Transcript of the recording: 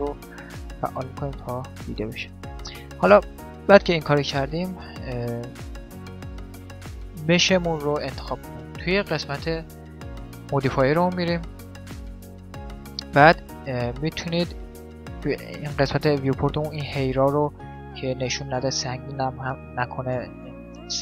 فعال میکنیم تا دیده بشه. حالا بعد که این کاری کردیم مشمون رو انتخاب کنیم. توی قسمت مودیفایر رو میریم. بعد میتونید توی این قسمت ویوپورت اون این هیرا رو که نشون نده سنگین هم نکنه